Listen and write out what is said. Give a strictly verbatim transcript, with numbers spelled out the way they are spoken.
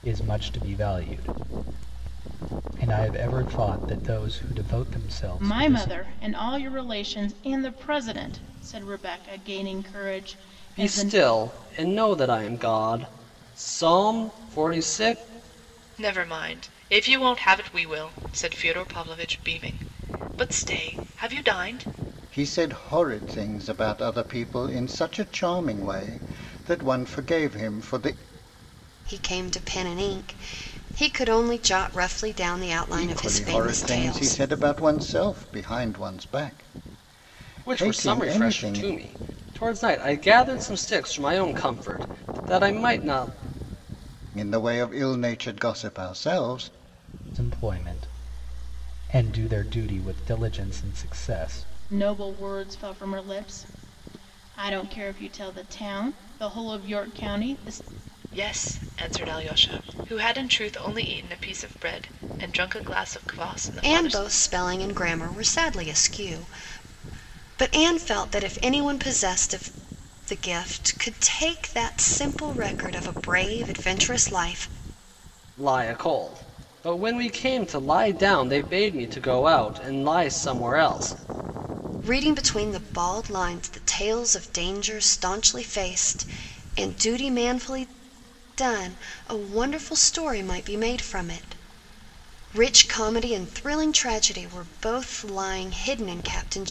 is much to be valued. And I have ever thought that those who devote themselves... My mother and all your relations and the President, said Rebecca, gaining courage. Be still, and know that I am God. Psalm forty-six. Never mind. If you won't have it, we will, said Fyodor Pavlovitch, beaming. But stay, have you dined? He said horrid things about other people in such a charming way that one forgave him for the... He came to pen and ink. He could only jot roughly down the outline Equally of his famous horrid tales. Things he said about oneself behind one's back. Which Taking were some refresher anything... to me. Towards night I gathered some sticks for my own comfort, that I might not... in the way of ill-natured gossip ourselves... employment, and do their duty with diligence and success. Noble words fell from her lips. I don't care if you tell the town, the whole of York County, the... Yes, answered Alyosha, who had in truth only eaten a piece of bread and drunk a glass of kvass in the And both spelling and grammar were sadly askew. But Anne felt that if anyone possessed of the gift could take that simple record of a brave, adventurous life... lie a cold. But when we came to lie down, they bade me to go out and lie somewhere else. Reading between the bald lines the tales of dangers staunchly faced and duty manfully done, a wonderful story might be made from it. Rich comedy and thrilling tragedy were both lying hidden in Captain